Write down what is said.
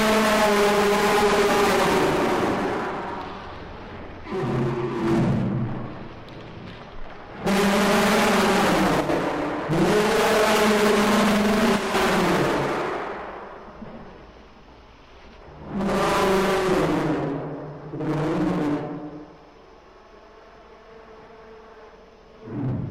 (no speech)